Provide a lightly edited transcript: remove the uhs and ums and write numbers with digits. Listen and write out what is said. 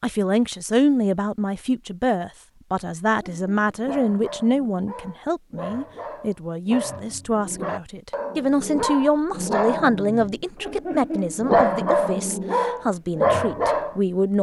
I feel anxious only about my future birth, but as that is a matter in which no one can help me, it were useless to ask about it. Given us into your masterly handling of the intricate mechanism of the office has been a treat. We would not